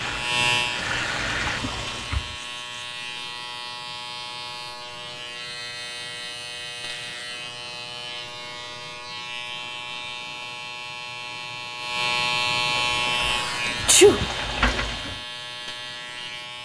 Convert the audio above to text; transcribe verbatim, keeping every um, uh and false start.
Phew!